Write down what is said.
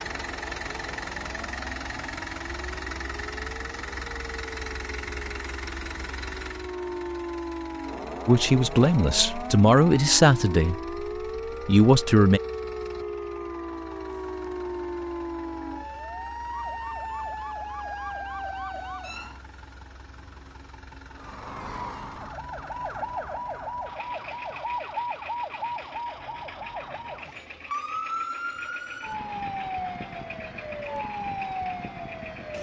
Which he was blameless. Tomorrow it is Saturday. You was to remain.